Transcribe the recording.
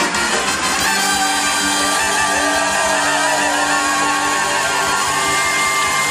(no speech)